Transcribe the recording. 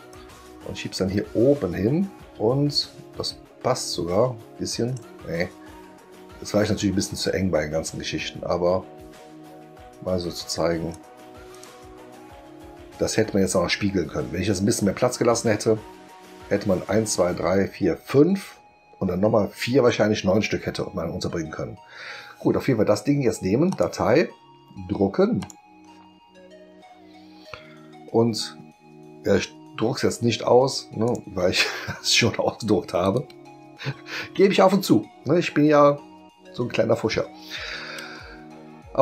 und schiebe es dann hier oben hin und das passt sogar ein bisschen. Nee, das war natürlich ein bisschen zu eng bei den ganzen Geschichten, aber mal so zu zeigen, das hätte man jetzt auch noch spiegeln können. Wenn ich jetzt ein bisschen mehr Platz gelassen hätte, hätte man 1, 2, 3, 4, 5 und dann nochmal 4, wahrscheinlich 9 Stück hätte man unterbringen können. Gut, auf jeden Fall das Ding jetzt nehmen, Datei, drucken. Und ja, ich drucke es jetzt nicht aus, ne, weil ich es schon ausgedruckt habe. Gebe ich auf und zu. Ne, ich bin ja so ein kleiner Fuscher.